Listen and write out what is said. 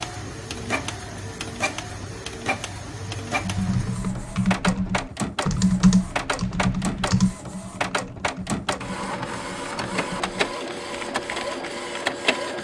(no speech)